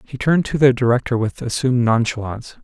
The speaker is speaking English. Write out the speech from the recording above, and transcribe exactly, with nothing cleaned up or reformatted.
He turned to the director with assumed nonchalance.